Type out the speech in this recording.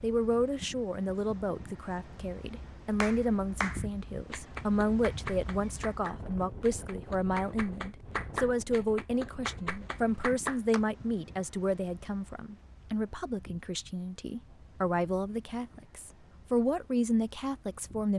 They were rowed ashore in the little boat the craft carried, and landed among some sand hills, among which they at once struck off and walked briskly for a mile inland, so as to avoid any questioning from persons they might meet as to where they had come from. And Republican Christianity, a rival of the Catholics. For what reason the Catholics formed